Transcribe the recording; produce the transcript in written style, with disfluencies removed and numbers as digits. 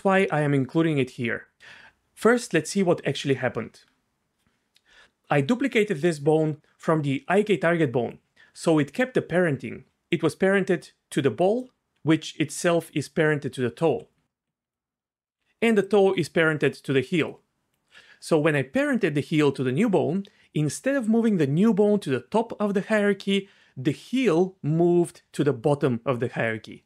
why I am including it here. First, let's see what actually happened. I duplicated this bone from the IK target bone, so it kept the parenting. It was parented to the ball, which itself is parented to the toe. And the toe is parented to the heel. So when I parented the heel to the new bone, instead of moving the new bone to the top of the hierarchy, the heel moved to the bottom of the hierarchy.